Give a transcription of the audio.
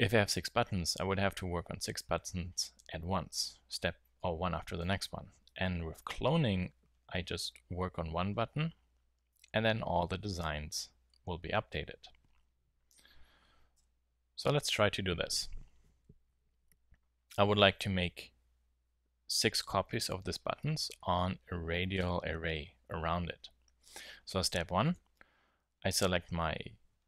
If I have 6 buttons, I would have to work on 6 buttons at once, one after the next one. And with cloning, I just work on 1 button, and then all the designs will be updated. So let's try to do this. I would like to make 6 copies of these buttons on a radial array around it. So step 1, I select my